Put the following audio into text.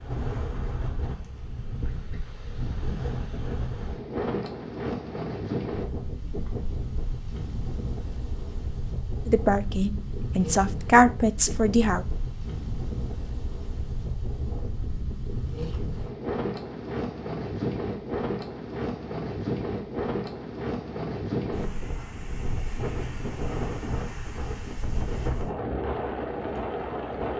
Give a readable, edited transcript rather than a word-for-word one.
The parquet and soft carpets for the house.